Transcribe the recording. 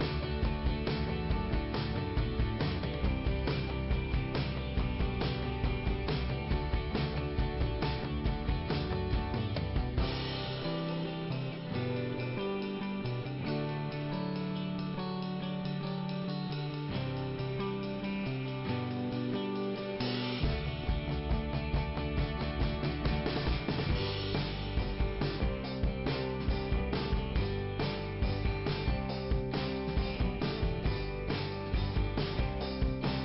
(no speech)